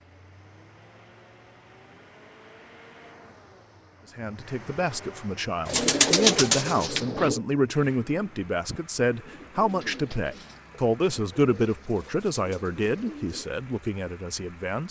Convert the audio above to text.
his hand to take the basket from the child. He entered the house, and presently returning with the empty basket, said, "How much to pay?" "Call this as good a bit of portrait as I ever did," he said, looking at it as he advanced.